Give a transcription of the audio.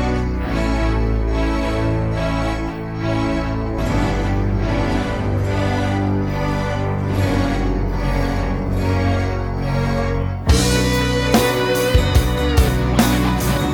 (no speech)